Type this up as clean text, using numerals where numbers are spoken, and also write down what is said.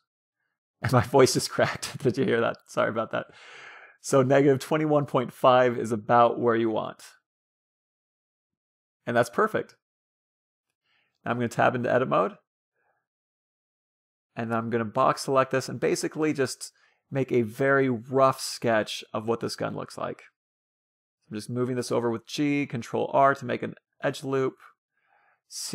And my voice is cracked. Did you hear that? Sorry about that. So negative 21.5 is about where you want. And that's perfect. Now I'm going to tab into edit mode. And I'm going to box select this and basically just make a very rough sketch of what this gun looks like. I'm just moving this over with G, Control R to make an edge loop.